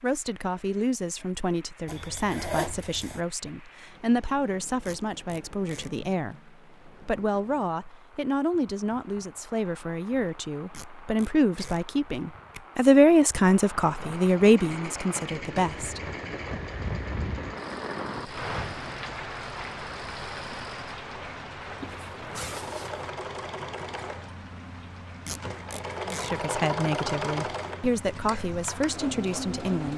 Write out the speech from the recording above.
Roasted coffee loses from 20 to 30% by sufficient roasting, and the powder suffers much by exposure to the air. But while raw, it not only does not lose its flavor for a year or two, but improves by keeping. Of the various kinds of coffee, the Arabian is considered the best. Shook his head negatively. Here's that coffee was first introduced into England